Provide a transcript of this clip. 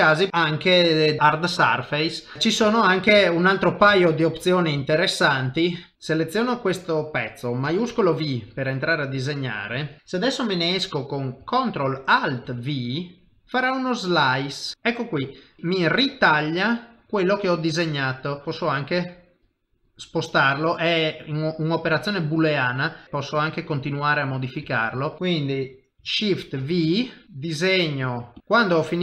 casi anche hard surface. Ci sono anche un altro paio di opzioni interessanti. Seleziono questo pezzo, maiuscolo V per entrare a disegnare. Se adesso me ne esco con CTRL ALT V, farà uno slice. Ecco qui, mi ritaglia quello che ho disegnato. Posso anche spostarlo, è un'operazione booleana, posso anche continuare a modificarlo. Quindi Shift V, disegno. Quando ho finito